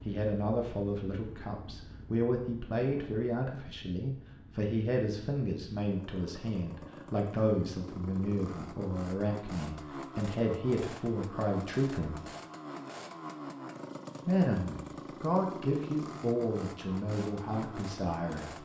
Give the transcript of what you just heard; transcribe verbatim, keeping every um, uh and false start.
he had another full of little cups, wherewith he played very artificially, for he had his fingers made to his hand like those of Minerva or Arachne, and had heretofore cried treacle. Madam, God give you all that your noble heart desireth,